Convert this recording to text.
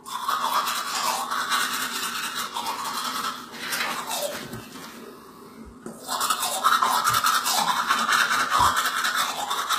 (no speech)